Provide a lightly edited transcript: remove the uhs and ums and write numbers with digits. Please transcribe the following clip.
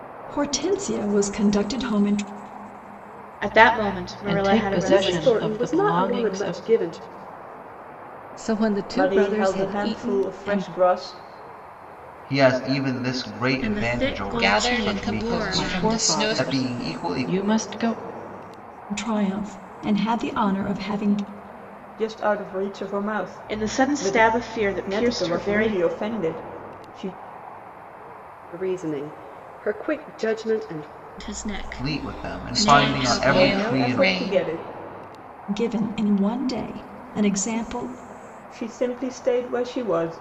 Hortensia was conducted home in... At that moment, Marilla had possession of the belongings of... given. So when the two brothers had eaten of fresh grass, he has even this great advantage over gathered in Kabul from the snow that being equally... You must go... triumph, and had the honor of having... just out of reach of her mouth. In the sudden stab of fear that pierced her very... really offended. She... reasoning, her quick judgment and... his neck. Fleet with them, and finding on every tree given in one day, an example... She simply stayed where she was.